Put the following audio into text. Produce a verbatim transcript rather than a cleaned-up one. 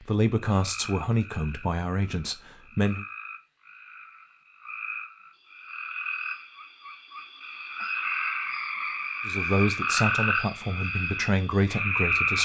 The labour castes were honeycombed by our agents, men of those that sat on the platform had been betraying greater and greater disgrace.